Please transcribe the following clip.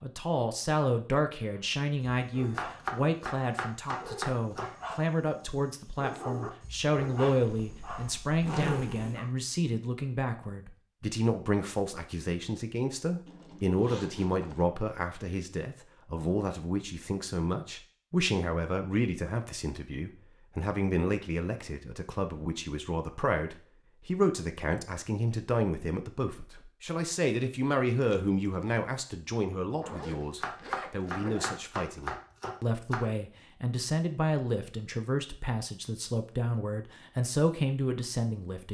A tall, sallow, dark-haired, shining-eyed youth, white-clad from top to toe, clambered up towards the platform, shouting loyally, and sprang down again and receded, looking backward. Did he not bring false accusations against her, in order that he might rob her after his death of all that of which he thinks so much? Wishing, however, really to have this interview, and having been lately elected at a club of which he was rather proud, he wrote to the Count asking him to dine with him at the Beaufort. Shall I say that if you marry her whom you have now asked to join her lot with yours, there will be no such fighting? Left the way, and descended by a lift and traversed a passage that sloped downward, and so came to a descending lift